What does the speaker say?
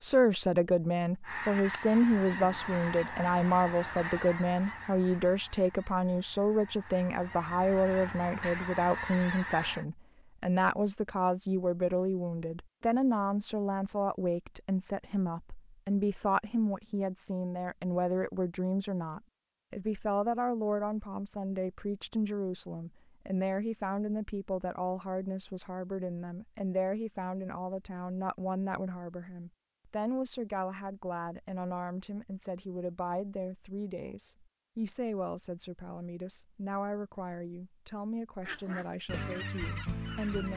Sir, said a good man, for his sin he was thus wounded. And I marvel, said the good man, how ye durst take upon you so rich a thing as the high order of knighthood without clean confession, and that was the cause ye were bitterly wounded. Then anon Sir Launcelot waked and set him up, and bethought him what he had seen there, and whether it were dreams or not. It befell that our Lord on Palm Sunday preached in Jerusalem, and there he found in the people that all hardness was harboured in them, and there he found in all the town not one that would harbour him. Then was Sir Galahad glad, and unarmed him, and said he would abide there 3 days. Ye say well, said Sir Palomides. Now I require you, tell me a question that I shall say to you. And in